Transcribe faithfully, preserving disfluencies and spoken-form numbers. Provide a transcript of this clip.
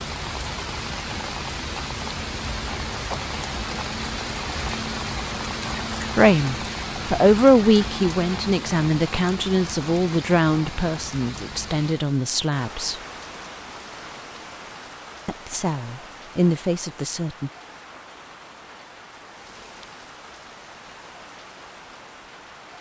Frame. For over a week he went and examined the countenance of all the drowned persons extended on the slabs. Sarah, in the face of the certain.